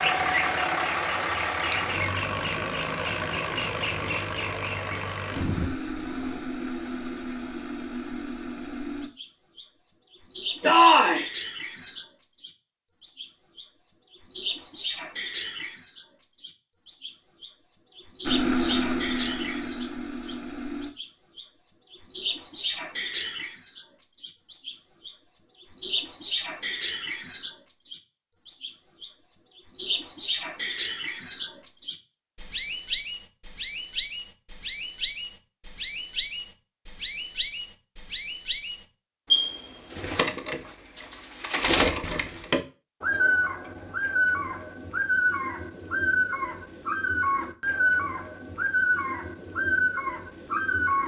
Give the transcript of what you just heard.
Die!